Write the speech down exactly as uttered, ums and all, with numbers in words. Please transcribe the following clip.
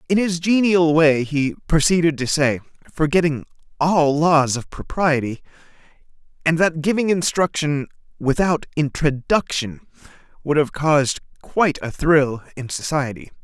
In his genial way, he proceeded to say, forgetting all laws of propriety, and that giving instruction without introduction would have caused quite a thrill in society.